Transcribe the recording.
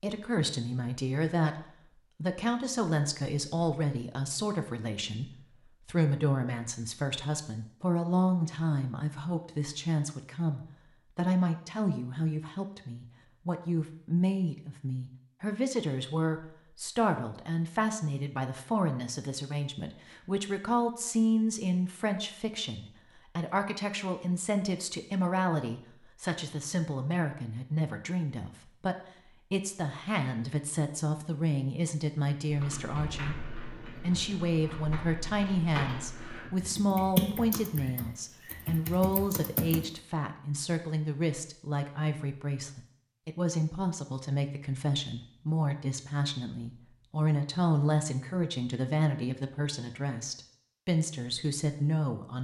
It occurs to me, my dear, that the Countess Olenska is already a sort of relation, through Medora Manson's first husband. For a long time I've hoped this chance would come, that I might tell you how you've helped me, what you've made of me. Her visitors were startled and fascinated by the foreignness of this arrangement, which recalled scenes in French fiction and architectural incentives to immorality, such as the simple American had never dreamed of. But it's the hand that sets off the ring, isn't it, my dear Mr. Archer? And she waved one of her tiny hands with small pointed nails and rolls of aged fat encircling the wrist like ivory bracelet. It was impossible to make the confession more dispassionately, or in a tone less encouraging to the vanity of the person addressed. Spinsters who said no on